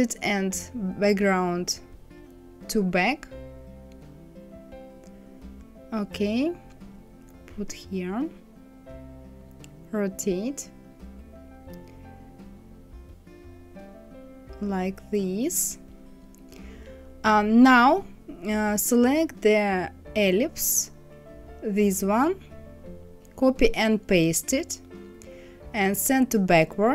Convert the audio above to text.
and background to back. Okay, put here, rotate like this. Now select the ellipse, this one, copy and paste it, and send to backward.